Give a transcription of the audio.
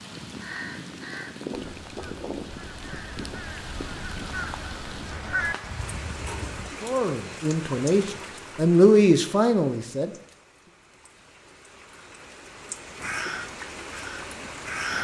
Intonation, and Louise finally said,